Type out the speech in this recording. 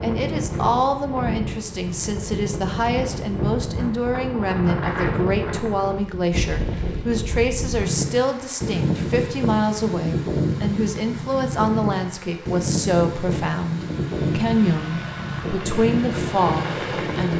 And it is all the more interesting since it is the highest and most enduring remnant of the Great Tuolumne Glacier, whose traces are still distinct 50 miles away, and whose influence on the landscape was so profound. Canyon, between the fall and